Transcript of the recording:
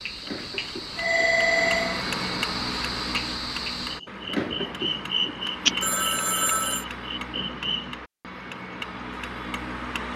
(no speech)